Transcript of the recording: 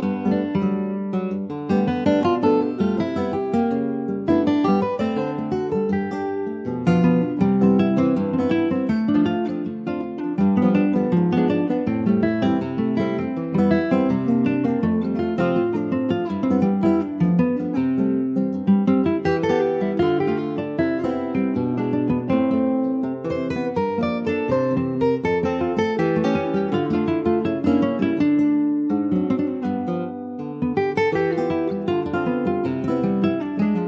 (no speech)